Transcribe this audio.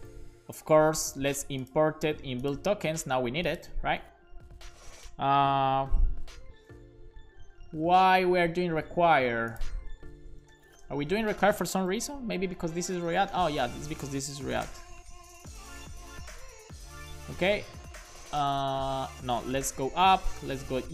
Of course, let's import it in build tokens. Now we need it, right? Why we are doing require? Are we doing require for some reason? Maybe because this is React? Oh yeah, it's because this is React. Okay. No, let's go up. Let's go